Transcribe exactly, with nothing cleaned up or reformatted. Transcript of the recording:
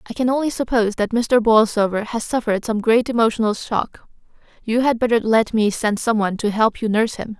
I can only suppose that Mister Bolsover has suffered some great emotional shock. You had better let me send someone to help you nurse him.